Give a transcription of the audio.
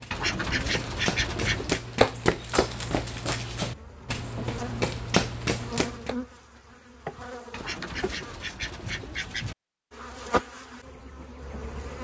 (no speech)